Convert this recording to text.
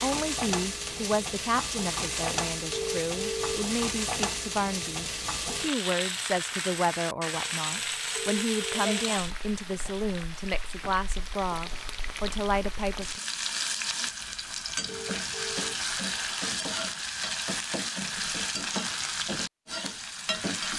Only he, who was the captain of his outlandish crew, would maybe speak to Barnaby a few words as to the weather or whatnot, when he would come down into the saloon to mix a glass of grog, or to light a pipe of...